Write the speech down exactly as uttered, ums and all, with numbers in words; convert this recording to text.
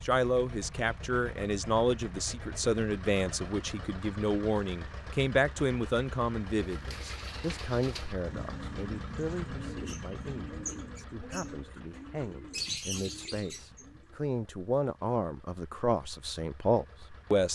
Shiloh, his capture, and his knowledge of the secret southern advance of which he could give no warning came back to him with uncommon vividness. This kind of paradox may be clearly perceived by anyone who happens to be hanging in mid-space, clinging to one arm of the cross of Saint Paul's. West